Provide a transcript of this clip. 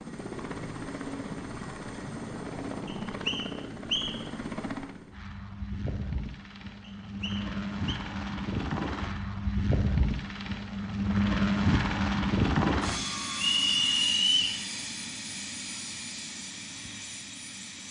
(no speech)